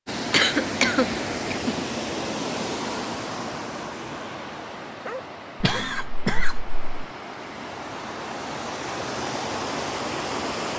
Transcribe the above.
(no speech)